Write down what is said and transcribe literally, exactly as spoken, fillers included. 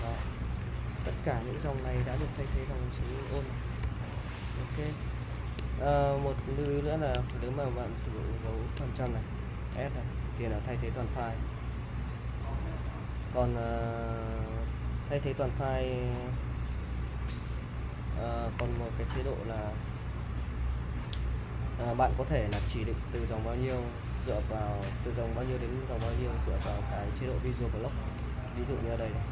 Đó. Tất cả những dòng này đã được thay thế bằng chữ ôn. Ok. À, một lưu ý nữa là nếu mà bạn sử dụng dấu phần trăm này, S này thì là thay thế toàn file. Còn uh, thay thế toàn file uh, còn một cái chế độ là uh, bạn có thể là chỉ định từ dòng bao nhiêu dựa vào từ dòng bao nhiêu đến dòng bao nhiêu dựa vào cái chế độ Visual Block. Ví dụ như ở đây này.